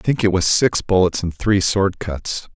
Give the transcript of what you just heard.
I think it was 6 bullets and 3 sword cuts.